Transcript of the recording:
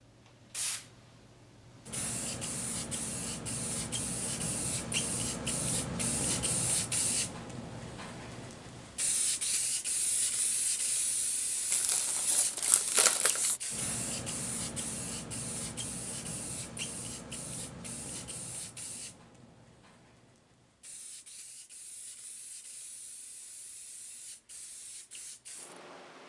(no speech)